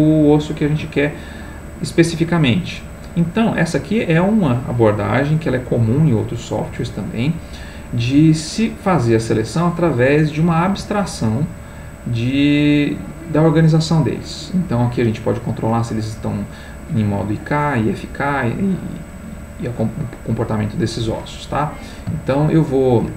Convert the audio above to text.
o osso que a gente quer especificamente. Então, essa aqui é uma abordagem que ela é comum em outros softwares também, de se fazer a seleção através de uma abstração da organização deles. Então, aqui a gente pode controlar se eles estão em modo IK, IFK e o comportamento desses ossos, tá? Então, eu vou